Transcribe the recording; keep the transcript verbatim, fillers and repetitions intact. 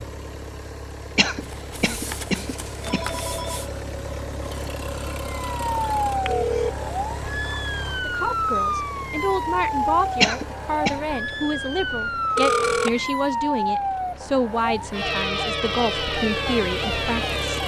And old Martin Bothier, farther end, who is a liberal, yet here she was doing it. So wide sometimes is the gulf between theory and practice.